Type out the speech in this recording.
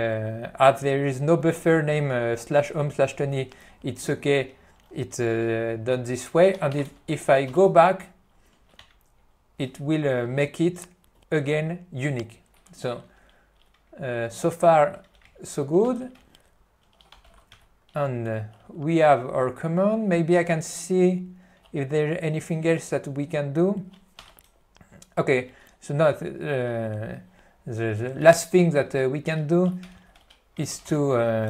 as there is no buffer name /home/Tony, it's okay, it's done this way. And if I go back, it will make it again unique. So so far so good. And we have our command. Maybe I can see if there is anything else that we can do. Okay, so now the last thing that we can do is to